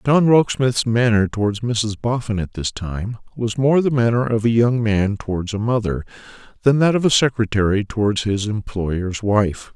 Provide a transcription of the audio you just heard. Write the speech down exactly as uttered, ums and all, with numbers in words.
Don Rokesmith's manner towards Missus Boffin at this time was more the manner of a young man towards a mother than that of a secretary towards his employer's wife.